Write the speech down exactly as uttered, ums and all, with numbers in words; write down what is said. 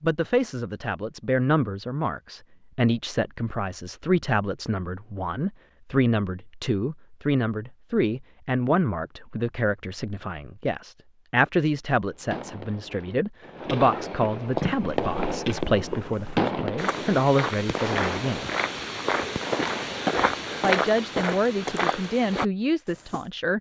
But the faces of the tablets bear numbers or marks, and each set comprises three tablets numbered one, three numbered two, three numbered three, and one marked with a character signifying guest. After these tablet sets have been distributed, a box called the tablet box is placed before the first player, and all is ready for the real game. I judge them worthy to be condemned who use this tonsure,